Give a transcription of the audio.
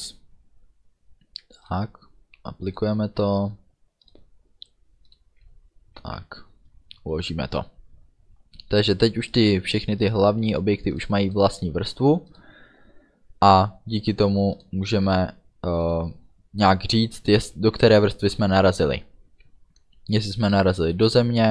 Tak, aplikujeme to. Tak, uložíme to. Takže teď už všechny ty hlavní objekty už mají vlastní vrstvu. A díky tomu můžeme nějak říct, do které vrstvy jsme narazili. Jestli jsme narazili do země,